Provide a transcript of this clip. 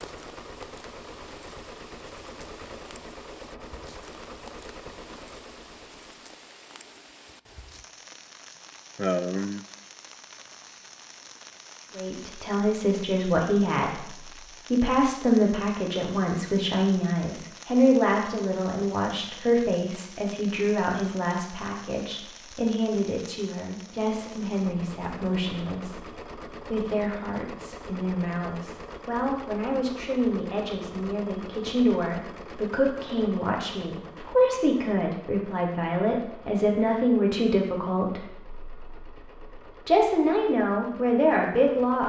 Late to tell his sisters what he had. He passed them the package at once with shining eyes. Henry laughed a little and watched her face as he drew out his last package and handed it to her. Jess and Henry sat motionless, with their hearts in their mouths. "Well, when I was trimming the edges near the kitchen door, the cook came and watched me." "Of course we could," replied Violet, as if nothing were too difficult. "Jess and I know where there are big logs.